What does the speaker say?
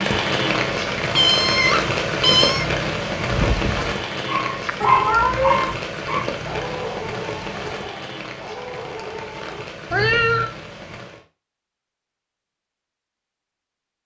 (no speech)